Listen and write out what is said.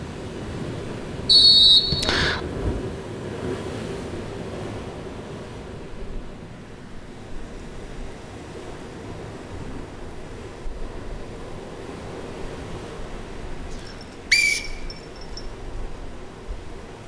(no speech)